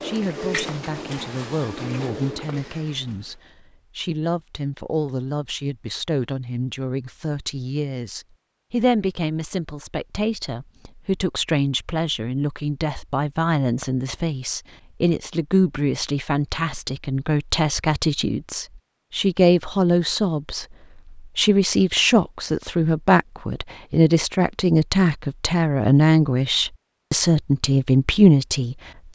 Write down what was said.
She had brought him back into the world on more than 10 occasions. She loved him for all the love she had bestowed on him during 30 years. He then became a simple spectator who took strange pleasure in looking death by violence in the face, in its lugubriously fantastic and grotesque attitudes. She gave hollow sobs. She received shocks that threw her backward in a distracting attack of terror and anguish. The certainty of impunity,